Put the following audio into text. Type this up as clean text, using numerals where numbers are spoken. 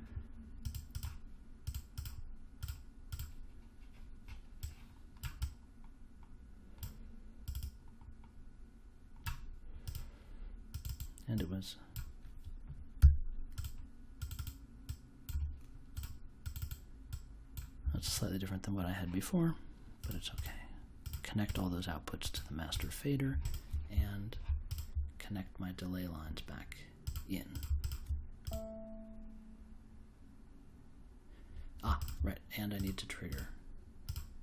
And it was slightly different than what I had before, but it's okay. Connect all those outputs to the master fader and connect my delay lines back in. Ah, right, and I need to trigger